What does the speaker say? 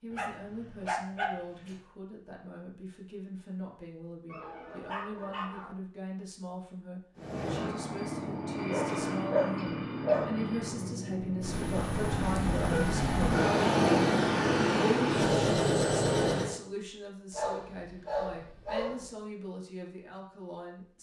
He was the only person in the world who could at that moment be forgiven for not being Willoughby, the only one who could have gained a smile from her. She dispersed her tears to smile on him, and in her sister's happiness forgot for a time her own disappointment. The solution of the silicated clay and the solubility of the alkaline